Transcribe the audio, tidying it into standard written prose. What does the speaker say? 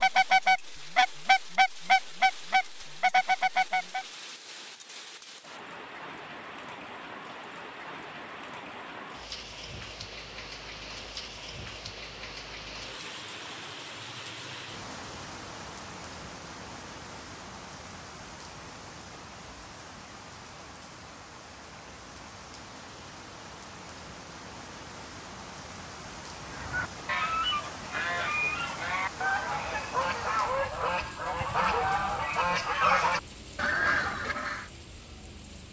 (no speech)